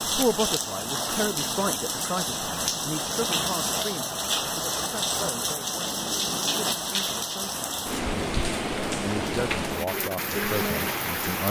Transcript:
Poor butterfly was terribly frightened at the sight of him, and he struggled hard to free himself, but the fresh bone gave way and slipped into the sunshine. And he doesn't walk off the program.